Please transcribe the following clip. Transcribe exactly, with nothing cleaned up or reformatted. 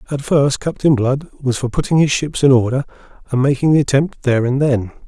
At first Captain Blood was for putting his ships in order and making the attempt there and then,